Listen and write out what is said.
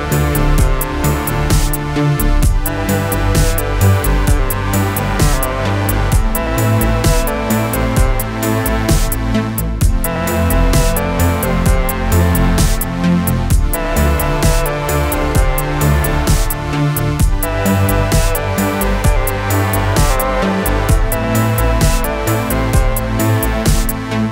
(no speech)